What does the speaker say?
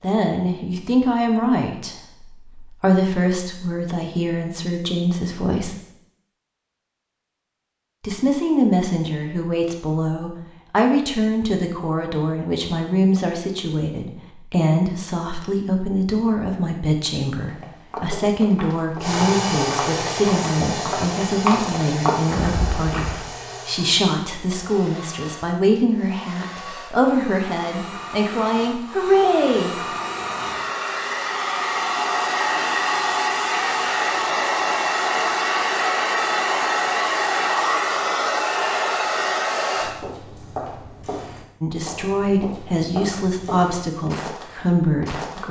"Then you think I am right," are the first words I hear in Sir James's voice. Dismissing the messenger who waits below, I return to the corridor in which my rooms are situated, and softly open the door of my bedchamber. A second door communicates with the sitting room and has a ventilator in the upper part of it. She shocked the schoolmistress by waving her hat over her head and crying, "Hooray!" Destroyed as useless obstacles cumbered